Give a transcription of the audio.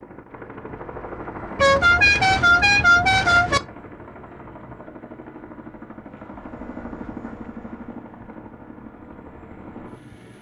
(no speech)